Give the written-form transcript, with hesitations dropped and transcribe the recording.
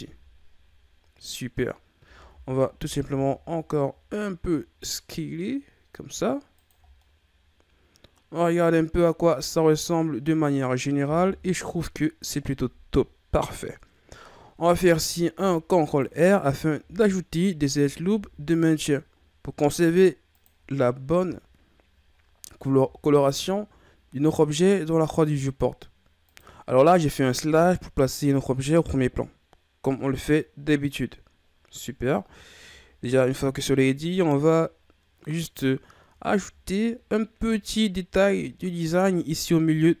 Super. On va tout simplement encore un peu scaler, comme ça. On regarde un peu à quoi ça ressemble de manière générale et je trouve que c'est plutôt top, parfait. On va faire ici un CTRL R afin d'ajouter des edge loops de maintien pour conserver la bonne coloration de notre objet dans la croix du viewport. Alors là, j'ai fait un slash pour placer notre objet au premier plan, comme on le fait d'habitude. Super. Déjà, une fois que cela est dit, on va juste ajouter un petit détail du design ici au milieu